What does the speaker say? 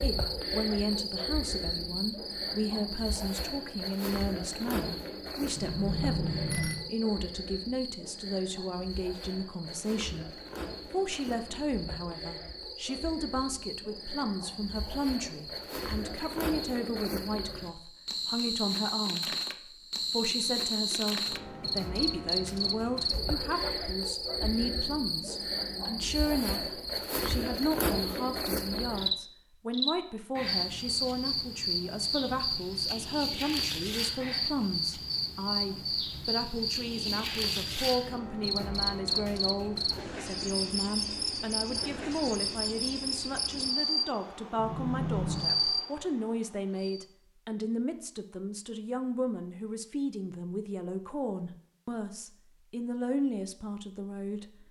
If, when we enter the house of anyone, we hear persons talking in an earnest manner, we step more heavily, in order to give notice to those who are engaged in the conversation. Before she left home, however, she filled a basket with plums from her plum tree, and covering it over with a white cloth, hung it on her arm. For she said to herself, there may be those in the world who have apples and need plums. And sure enough, she had not gone half a dozen yards, when right before her she saw an apple tree as full of apples as her plum tree was full of plums. Aye, but apple trees and apples are poor company when a man is growing old, said the old man, and I would give them all if I had even so much as a little dog to bark on my doorstep. What a noise they made! And in the midst of them stood a young woman who was feeding them with yellow corn. Worse, in the loneliest part of the road,